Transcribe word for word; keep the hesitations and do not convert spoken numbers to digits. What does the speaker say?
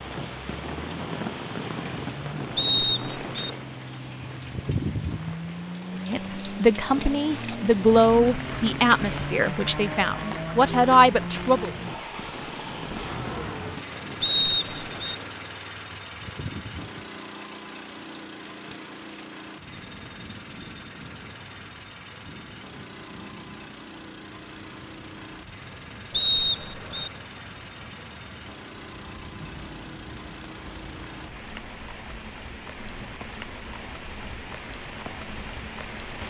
The company, the glow, the atmosphere which they found. What had I but trouble?